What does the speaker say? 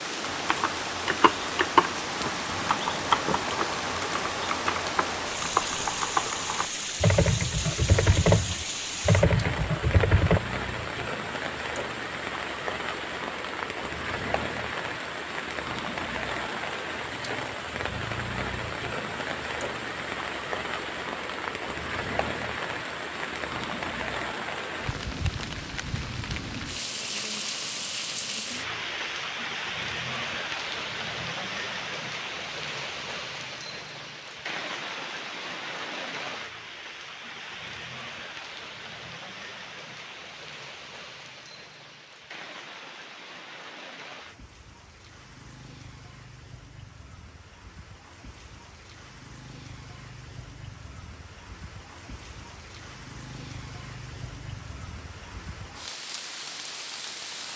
(no speech)